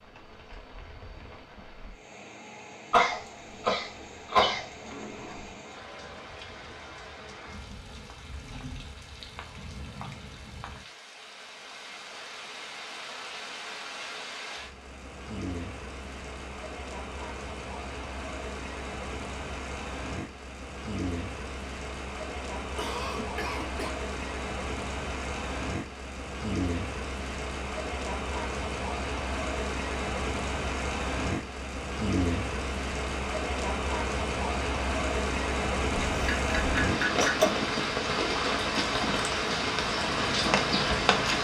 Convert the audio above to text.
(no speech)